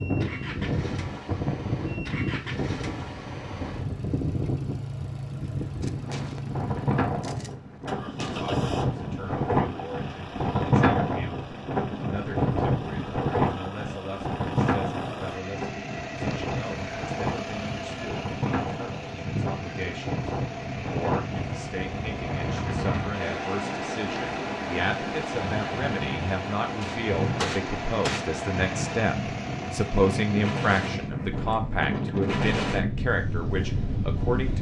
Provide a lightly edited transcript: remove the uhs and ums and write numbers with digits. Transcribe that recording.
As the next step, supposing the infraction of the compact to have been of that character which, according to